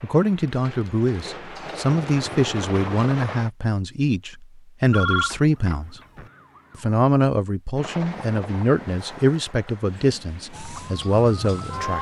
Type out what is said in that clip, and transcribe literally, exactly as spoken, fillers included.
According to Doctor Buis, some of these fishes weighed one and a half pounds each, and others three pounds. Phenomena of repulsion and of inertness irrespective of distance, as well as of attraction.